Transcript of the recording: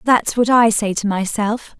That's what I say to myself.